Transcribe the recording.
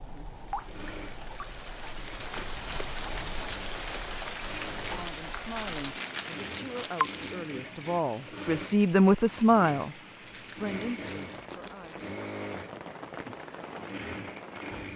Smiling, the 2 are out the earliest of all. Receive them with a smile. Brendan, for